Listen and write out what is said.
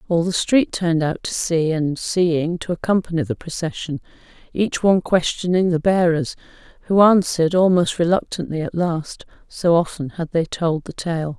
All the street turned out to see and seeing to accompany the procession, each one questioning the bearers, who answered almost reluctantly at last, so often had they told the tale.